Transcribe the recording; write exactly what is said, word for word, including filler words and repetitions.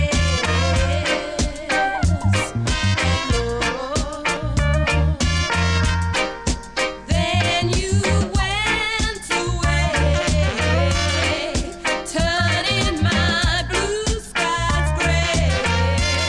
(no speech)